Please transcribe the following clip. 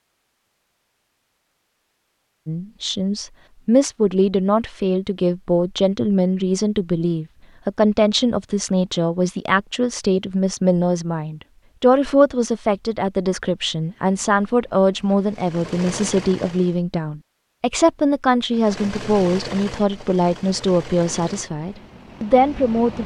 Since Miss Woodley did not fail to give both gentlemen reason to believe a contention of this nature was the actual state of Miss Milner's mind. Dorriforth was affected at the description, and Sandford urged more than ever the necessity of leaving town, except when the country has been proposed and he thought it politeness to appear satisfied. Then promote the